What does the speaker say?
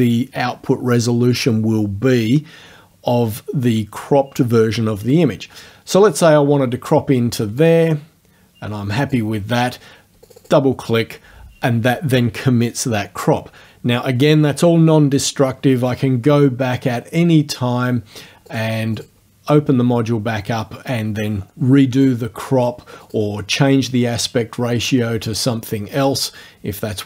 the output resolution will be of the cropped version of the image. So let's say I wanted to crop into there, and I'm happy with that. Double click, and that then commits that crop. Now again, that's all non-destructive. I can go back at any time and open the module back up and then redo the crop or change the aspect ratio to something else if that's